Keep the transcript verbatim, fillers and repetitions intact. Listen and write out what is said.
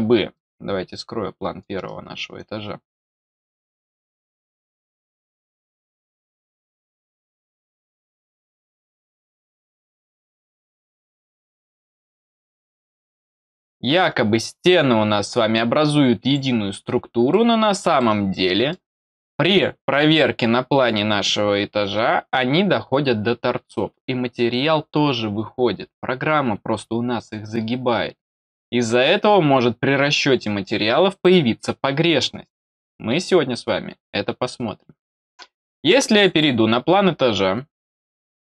Б. Давайте скрою план первого нашего этажа. Якобы стены у нас с вами образуют единую структуру, но на самом деле при проверке на плане нашего этажа они доходят до торцов. И материал тоже выходит. Программа просто у нас их загибает. Из-за этого может при расчете материалов появиться погрешность. Мы сегодня с вами это посмотрим. Если я перейду на план этажа